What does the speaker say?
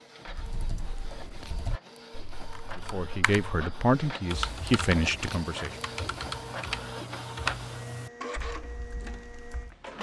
Before he gave her the parting kiss, he finished the conversation.